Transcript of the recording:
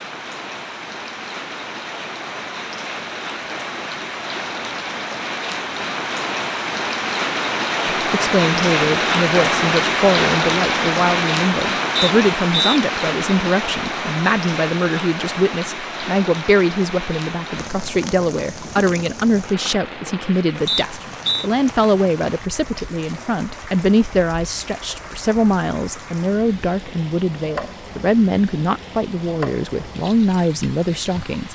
exclaimed Heyward, in a voice in which horror and delight were wildly mingled. Diverted from his object by this interruption, and maddened by the murder he had just witnessed, Magua buried his weapon in the back of the prostrate Delaware, uttering an unearthly shout as he committed the dastardly act. The land fell away rather precipitately in front, and beneath their eyes stretched, for several miles, a narrow, dark, and wooded vale. The red men could not fight the warriors with long knives and leather stockings,